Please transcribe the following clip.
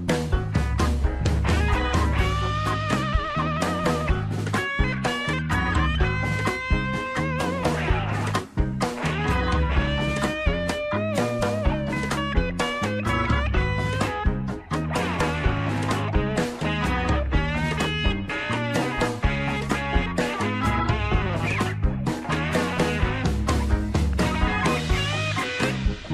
(no speech)